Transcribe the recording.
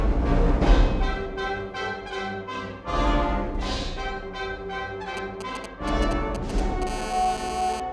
(no speech)